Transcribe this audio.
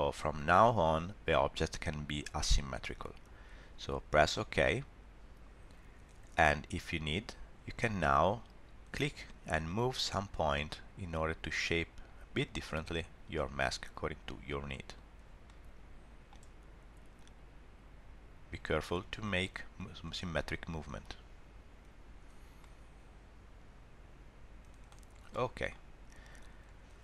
from now on the object can be asymmetrical. So press OK, and if you need, you can now click and move some point in order to shape a bit differently your mask according to your need. Be careful to make symmetric movement. Okay.